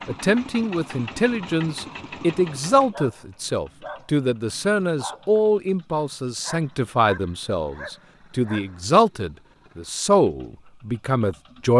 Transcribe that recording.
attempting with intelligence, it exalteth itself, to the discerners all impulses sanctify themselves, to the exalted the soul becometh joyful.